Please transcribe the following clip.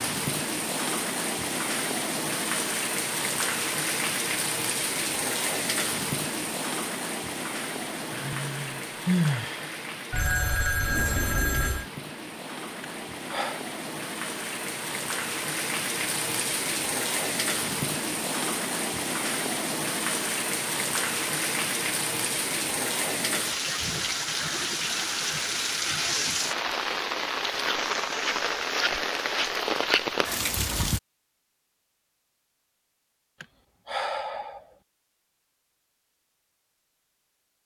(no speech)